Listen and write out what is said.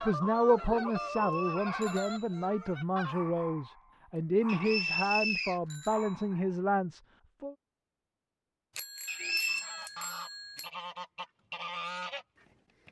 'Twas now upon the saddle once again the Knight of Monterose, and in his hand, while balancing his lance,